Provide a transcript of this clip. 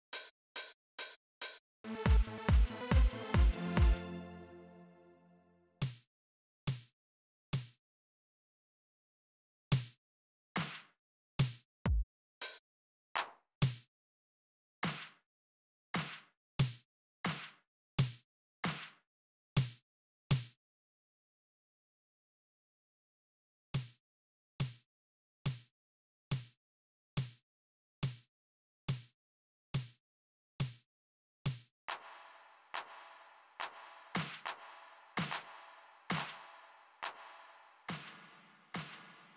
(no speech)